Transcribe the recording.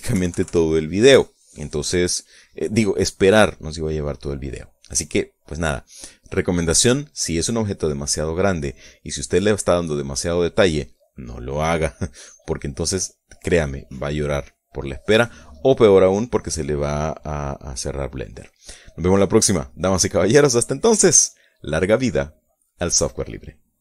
prácticamente todo el video. Entonces, esperar nos iba a llevar todo el video. Así que, pues nada, recomendación, si es un objeto demasiado grande y si usted le está dando demasiado detalle, no lo haga, porque entonces, créame, va a llorar por la espera, o peor aún, porque se le va a cerrar Blender. Nos vemos la próxima, damas y caballeros. Hasta entonces, larga vida al software libre.